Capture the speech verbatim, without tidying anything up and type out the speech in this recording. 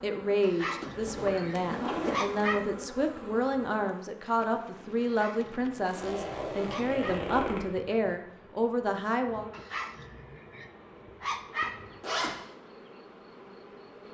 It raged this way and that, and then with its swift whirling arms it caught up the three lovely princesses and carried them up into the air over the high wall.